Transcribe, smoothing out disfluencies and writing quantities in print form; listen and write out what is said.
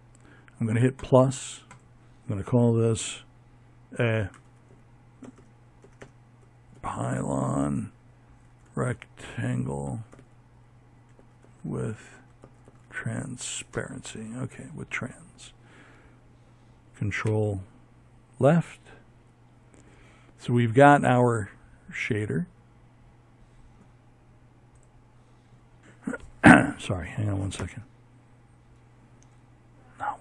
I'm going to hit plus. I'm going to call this a pylon rectangle with transparency. Okay, with trans. Control left. So we've got our shader. Sorry, hang on one second. No,